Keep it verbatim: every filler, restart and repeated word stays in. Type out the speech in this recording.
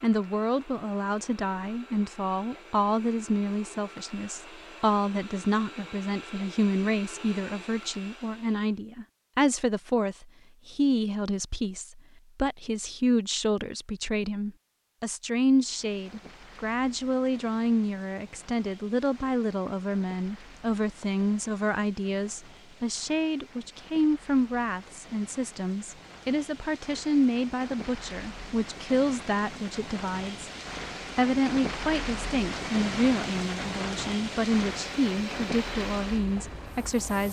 and the world will allow to die and fall all that is merely selfishness, all that does not represent for the human race either a virtue or an idea. As for the fourth, he held his peace, but his huge shoulders betrayed him. A strange shade, gradually drawing nearer, extended little by little over men, over things, over ideas, a shade which came from wraths and systems. It is a partition made by the butcher, which kills that which it divides, evidently quite distinct from the real aim of evolution, but in which he, the Duc d'Orleans, exercised